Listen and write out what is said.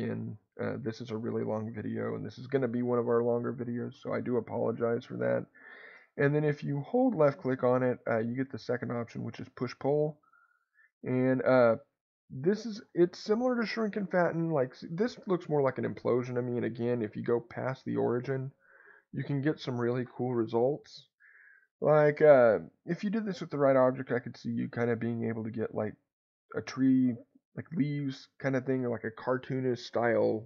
Again, this is a really long video, and this is going to be one of our longer videos, so I do apologize for that. And then if you hold left click on it, you get the second option, which is push pull. And it's similar to shrink and fatten. Like, this looks more like an implosion to me. And again, if you go past the origin, you can get some really cool results. Like, if you did this with the right object, I could see you kind of being able to get like a tree, like leaves kind of thing, or like a cartoonist style